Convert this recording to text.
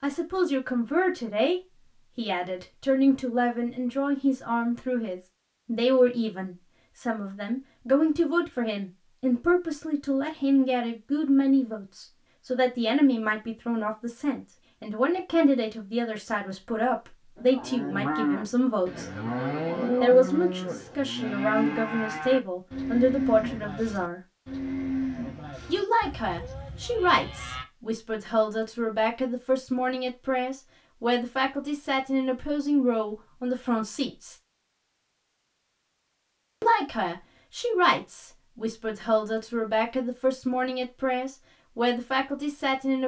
I suppose you're converted, eh?" he added, turning to Levin and drawing his arm through his. They were even, some of them, going to vote for him, and purposely to let him get a good many votes, so that the enemy might be thrown off the scent. And when a candidate of the other side was put up, they too might give him some votes. There was much discussion around the governor's table under the portrait of the Tsar. "You like her? She writes," whispered Hulda to Rebecca the first morning at prayers, where the faculty sat in an opposing row on the front seats. "You like her? She writes," whispered Hulda to Rebecca the first morning at prayers, where the faculty sat in an